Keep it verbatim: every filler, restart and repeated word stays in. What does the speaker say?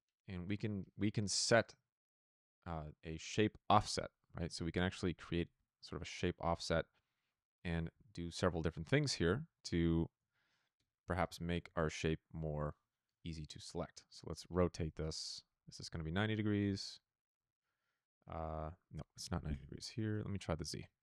and we can we can set uh, a shape offset, right? So we can actually create sort of a shape offset and do several different things here to perhaps make our shape more easy to select. So let's rotate this. This is going to be ninety degrees. Uh, no, it's not ninety degrees here. Let me try the Z.